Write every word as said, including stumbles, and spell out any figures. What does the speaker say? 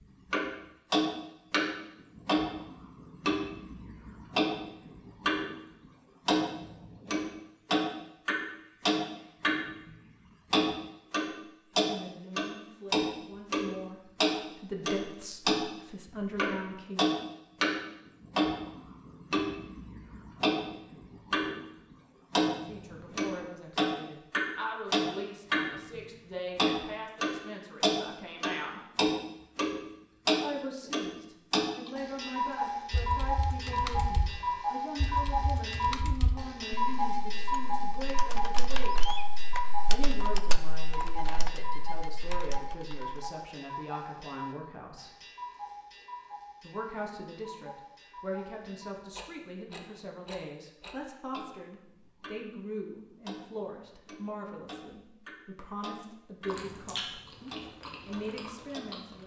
And the gnome fled once more to the depths of his underground cave. Teacher Defore was interrogated. I was released on the sixth day and passed the dispensary as I came out. I was seized and laid on my back where five people held me. A young colored woman leaping upon me used, it seemed, to break under the weight. Any words of mine would be inadequate to tell the story of the prisoner's reception at the Occoquan workhouse. The workhouse to the district, where he kept himself discreetly hidden for several days. Thus fostered, they grew and flourished marvelously. They promised the biggest cost. They made experiments of